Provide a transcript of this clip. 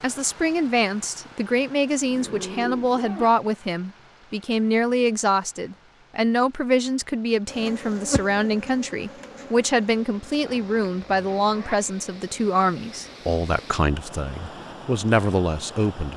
As the spring advanced, the great magazines which Hannibal had brought with him became nearly exhausted, and no provisions could be obtained from the surrounding country, which had been completely ruined by the long presence of the two armies. All that kind of thing was nevertheless open